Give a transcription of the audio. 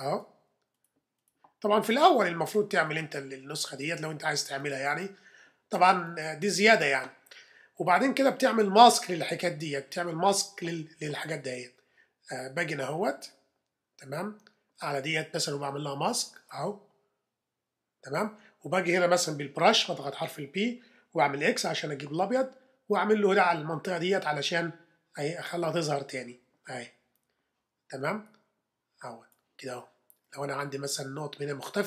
اهو. طبعا في الاول المفروض تعمل انت النسخه ديت لو انت عايز تعملها يعني، طبعا دي زياده يعني. وبعدين كده بتعمل ماسك للحاجات ديت، بتعمل ماسك للحاجات ديت. باجي هنا اهوت تمام على ديت مثلا وبعمل لها ماسك اهو تمام. وباجي هنا مثلا بالبراش بضغط حرف البي واعمل اكس عشان اجيب الابيض، واعمل له هنا على المنطقه ديت علشان اخليها تظهر تاني اهي تمام اهو كده اهو. لو انا عندي مثلا نقط هنا مختفي